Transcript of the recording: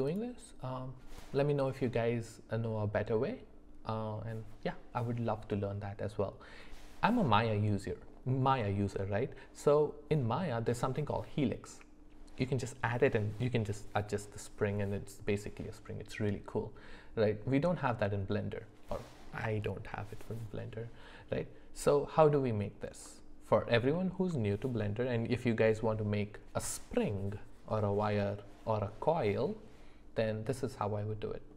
doing this. Let me know if you guys know a better way, and yeah, I would love to learn that as well. I'm a Maya user, right? So in Maya, there's something called Helix. You can just add it and you can just adjust the spring, and it's basically a spring. It's really cool, right? We don't have that in Blender, or I don't have it in Blender, right? So how do we make this? For everyone who's new to Blender, and if you guys want to make a spring or a wire or a coil, then this is how I would do it.